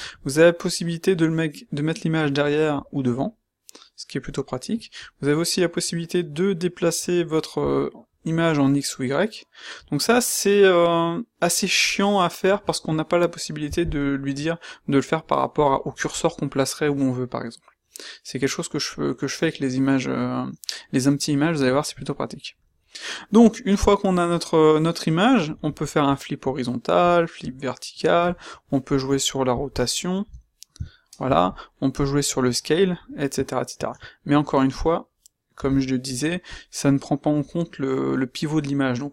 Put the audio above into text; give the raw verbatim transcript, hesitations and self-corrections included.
Vous avez la possibilité de, le mec, de mettre l'image derrière ou devant, ce qui est plutôt pratique. Vous avez aussi la possibilité de déplacer votre euh, image en X ou Y. Donc ça, c'est euh, assez chiant à faire parce qu'on n'a pas la possibilité de lui dire de le faire par rapport à, au curseur qu'on placerait où on veut, par exemple. C'est quelque chose que je, que je fais avec les images, euh, les empty images, vous allez voir, c'est plutôt pratique. Donc, une fois qu'on a notre, notre image, on peut faire un flip horizontal, flip vertical, on peut jouer sur la rotation, voilà, on peut jouer sur le scale, et cetera, et cetera. Mais encore une fois, comme je le disais, ça ne prend pas en compte le, le pivot de l'image. Donc,